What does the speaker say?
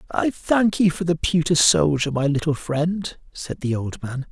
"I thank ye for the pewter soldier, my little friend," said the old man.